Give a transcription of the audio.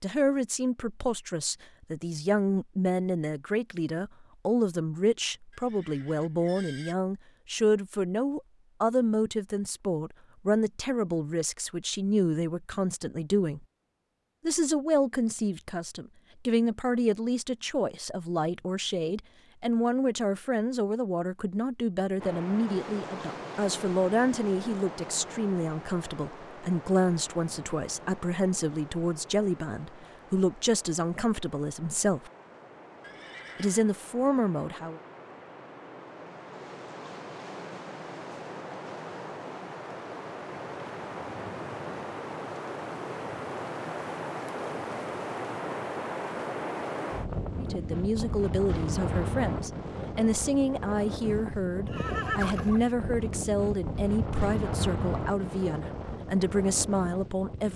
To her it seemed preposterous that these young men and their great leader, all of them rich, probably well-born and young, should, for no other motive than sport, run the terrible risks which she knew they were constantly doing. This is a well-conceived custom, giving the party at least a choice of light or shade, and one which our friends over the water could not do better than immediately adopt. As for Lord Antony, he looked extremely uncomfortable, and glanced once or twice apprehensively towards Jellyband, who looked just as uncomfortable as himself. It is in the former mode, however, the musical abilities of her friends, and the singing I here heard, I had never heard excelled in any private circle out of Vienna, and to bring a smile upon every